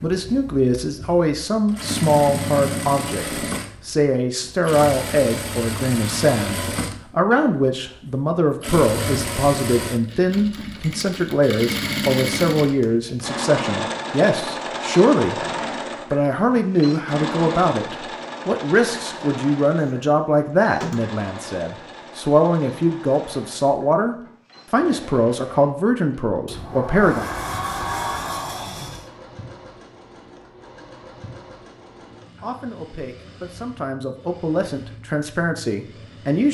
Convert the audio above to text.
With its nucleus is always some small, hard object, say a sterile egg or a grain of sand, around which the mother of pearl is deposited in thin, concentric layers over several years in succession. Yes, surely, but I hardly knew how to go about it. What risks would you run in a job like that? Ned Land said, swallowing a few gulps of salt water. Finest pearls are called virgin pearls, or paragon. Often opaque, but sometimes of opalescent transparency, and usually